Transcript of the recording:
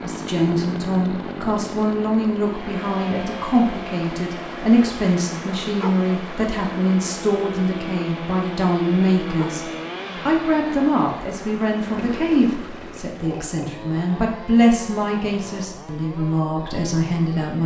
Mr. James and Tom cast one longing look behind at the complicated and expensive machinery that had been installed in the cave by the diamond makers. "I grabbed them up as we ran from the cave," said the eccentric man. "But bless my gaiters," Billy remarked, as I handed out my